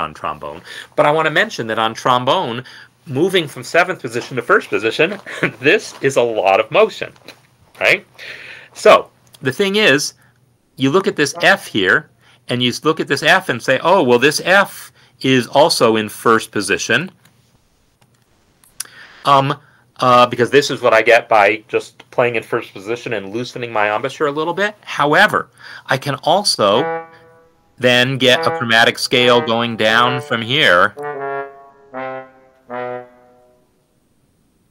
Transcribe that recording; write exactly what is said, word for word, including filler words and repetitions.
on trombone. But I want to mention that on trombone, moving from seventh position to first position, this is a lot of motion, right? So the thing is, you look at this F here, and you look at this F and say, oh, well, this F is also in first position, um, uh, because this is what I get by just playing in first position and loosening my embouchure a little bit. However, I can also then get a chromatic scale going down from here